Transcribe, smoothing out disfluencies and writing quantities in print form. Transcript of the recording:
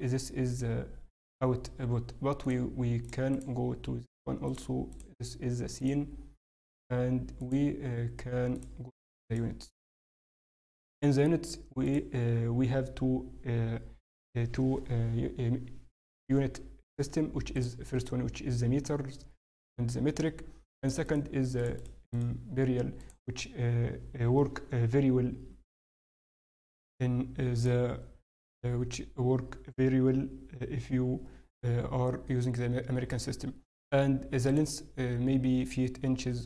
this is the output, but we can go to this one also. This is the scene, and we can go to the units. In the units, we have two unit system, which is the first one, which is the meters and the metric, and second is the imperial, which work very well in if you are using the American system. And the length may be feet, inches,